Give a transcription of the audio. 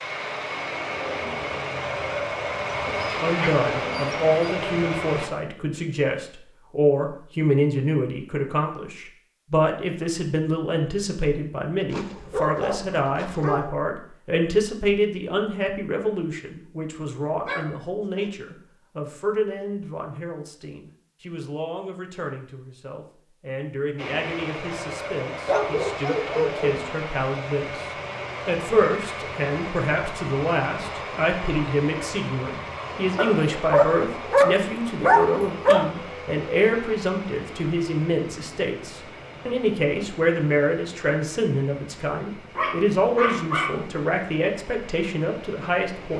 undone of all that human foresight could suggest or human ingenuity could accomplish. But if this had been little anticipated by many, far less had I, for my part, anticipated the unhappy revolution which was wrought in the whole nature of Ferdinand von Herolstein. She was long of returning to herself, and during the agony of his suspense, he stooped and kissed her pallid lips. At first, and perhaps to the last, I pitied him exceedingly. He is English by birth, nephew to the Earl of E, and heir presumptive to his immense estates. In any case, where the merit is transcendent of its kind, it is always useful to rack the expectation up to the highest point.